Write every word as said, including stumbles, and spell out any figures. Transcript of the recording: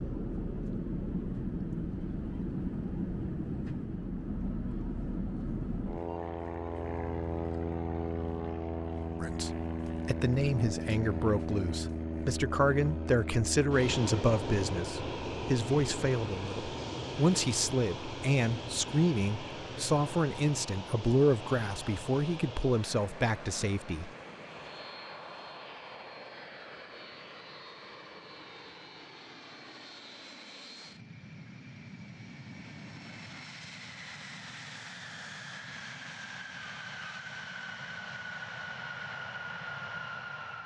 At the name, his anger broke loose. Mister Cargan, there are considerations above business. His voice failed a little. Once he slid, and, screaming, saw for an instant a blur of grass before he could pull himself back to safety.